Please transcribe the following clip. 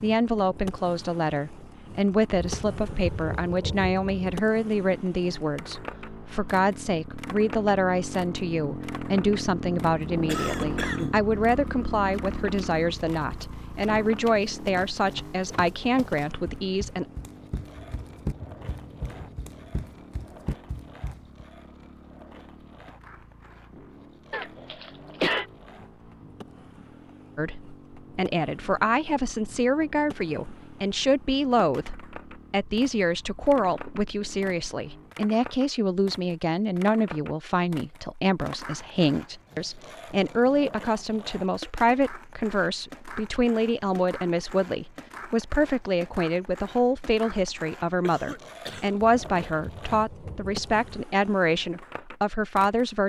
The envelope enclosed a letter, and with it a slip of paper on which Naomi had hurriedly written these words: "For God's sake, read the letter I send to you, and do something about it immediately. I would rather comply with her desires than not, and I rejoice they are such as I can grant with ease and and added, "For I have a sincere regard for you, and should be loath at these years to quarrel with you seriously. In that case you will lose me again, and none of you will find me till Ambrose is hanged." And early accustomed to the most private converse between Lady Elmwood and Miss Woodley, was perfectly acquainted with the whole fatal history of her mother, and was by her taught the respect and admiration of her father's virtue